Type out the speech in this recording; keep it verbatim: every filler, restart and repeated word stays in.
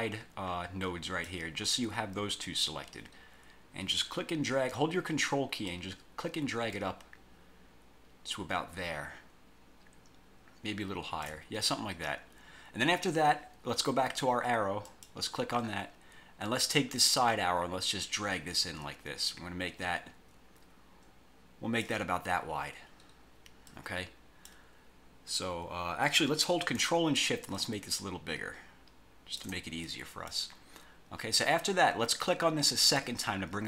uh, nodes right here, just so you have those two selected. And just click and drag, hold your control key and just click and drag it up to about there. Maybe a little higher. Yeah, something like that. And then after that, let's go back to our arrow. Let's click on that. And let's take this side arrow and let's just drag this in like this. We're going to make that, we'll make that about that wide. Okay? So, uh, actually, let's hold Control and Shift and let's make this a little bigger, just to make it easier for us. Okay, so after that, let's click on this a second time to bring